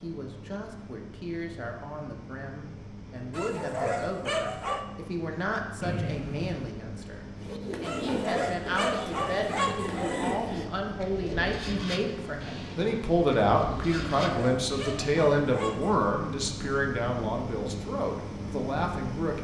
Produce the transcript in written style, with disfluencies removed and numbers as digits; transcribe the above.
He was just where tears are on the brim, and would have been over if he were not such a manly youngster. And he has been out of his bed all the unholy night you've made it for him. Then he pulled it out, and Peter caught a glimpse of the tail end of a worm disappearing down Long Bill's throat. The Laughing Brook